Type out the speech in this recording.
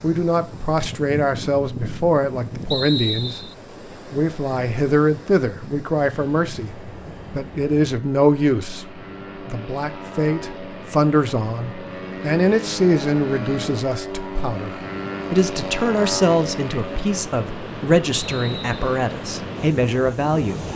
We do not prostrate ourselves before it like the poor Indians. We fly hither and thither, we cry for mercy, but it is of no use. The black fate thunders on, and in its season reduces us to powder. It is to turn ourselves into a piece of registering apparatus, a measure of value,